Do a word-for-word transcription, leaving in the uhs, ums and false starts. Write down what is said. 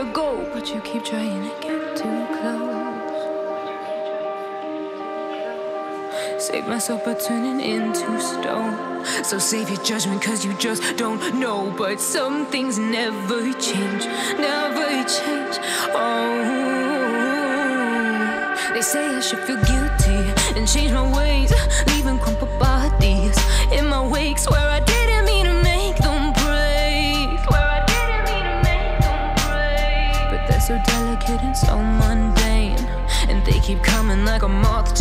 Go, but you keep trying to get too close. Save myself by turning into stone. So save your judgment, cause you just don't know. But some things never change, never change. Oh, they say I should feel guilty and change my ways, leaving crumpled bodies in my wake. Swear I didn't mean to make them break. Swear I didn't mean to make them break. But they're so delicate and so mundane, and they keep coming like a moth